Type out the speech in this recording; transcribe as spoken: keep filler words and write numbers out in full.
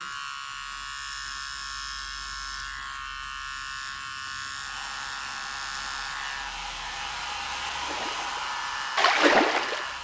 (no speech)